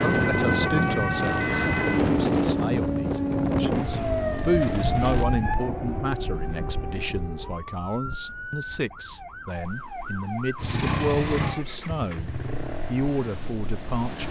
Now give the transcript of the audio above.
Let us stint ourselves if we used to say on these occasions. Food is no unimportant matter in expeditions like ours. On the 6th, then, in the midst of whirlwinds of snow, the order for departure